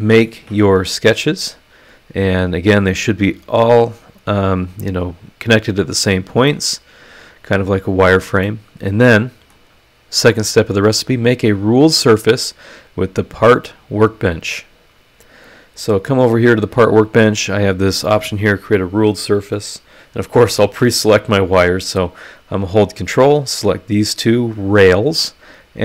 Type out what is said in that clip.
make your sketches. And again, they should be all connected at the same points, kind of like a wireframe. And then, second step of the recipe, make a ruled surface with the part workbench. So come over here to the part workbench. I have this option here, create a ruled surface. And of course, I'll pre-select my wires. So I'm going to hold Control, select these two rails,